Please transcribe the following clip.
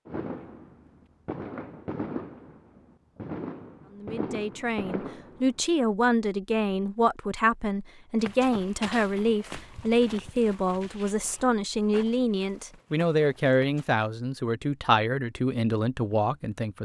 On the midday train, Lucia wondered again what would happen, and again, to her relief, Lady Theobald was astonishingly lenient. We know they are carrying thousands who are too tired or too indolent to walk and think for